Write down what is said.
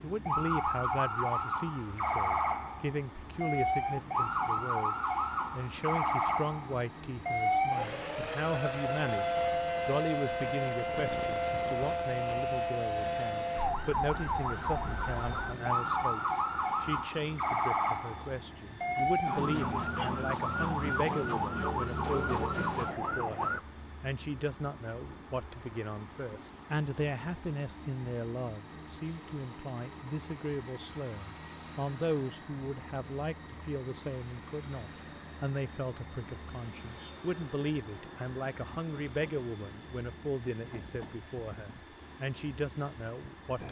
You wouldn't believe how glad we are to see you, he said, giving peculiar significance to the words, and showing his strong white teeth in a smile. But how have you managed? Dolly was beginning a question as to what name the little girl would have, but noticing a sudden frown on Alice's face, she changed the drift of her question. You wouldn't believe it, and like a hungry beggar woman when a full dinner is set before her, and she does not know what to begin on first. And their happiness in their love seemed to imply a disagreeable slur on those who would have liked to feel the same and could not, and they felt a prick of conscience. Wouldn't believe it, I'm like a hungry beggar woman when a full dinner is set before her, and she does not know what to